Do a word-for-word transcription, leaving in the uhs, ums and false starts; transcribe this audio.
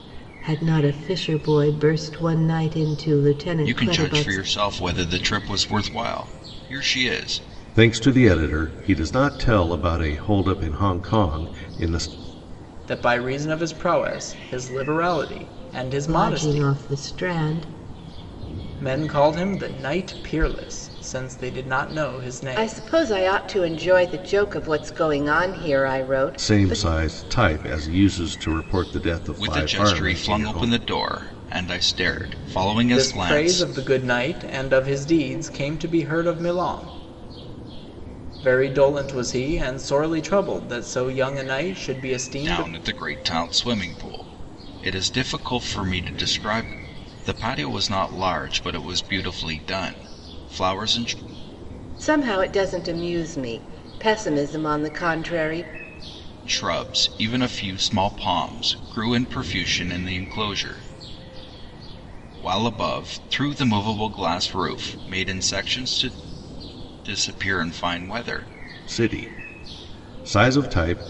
Had not a fisher boy burst one night into Lieutenant You can Clutterbuck's... judge for yourself whether the trip was worthwhile. Here she is. Thanks to the editor, he does not tell about a holdup in Hong Kong in the... that by reason of his prowess, his liberality, and his modesty... off the Strand... men called him the Knight Peerless, since they did not know his name. I suppose I ought to enjoy the joke of what's going on here, I wrote. Same but... size type as he uses to report the death of With five farmers. With a gesture he flung open the door, and I stared, following his this glance. This praise of the good knight and of his deeds came to be heard of Milon. Very dolent was he, and sorely troubled that so young a knight should be esteemed... Down at the great town swimming pool. It is difficult for me to describe it. The patio was not large, but it was beautifully done. Flowers and... Somehow it doesn't amuse me. Pessimism, on the contrary. Shrubs, even a few small palms, grew in profusion in the enclosure. While above, through the movable glass roof, made in sections to disappear in fine weather. City. Size of type,